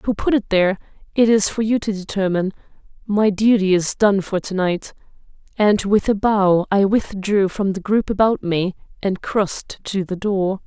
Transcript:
who put it there, it is for you to determine. My duty is done for tonight." And with a bow I withdrew from the group about me and crossed to the door.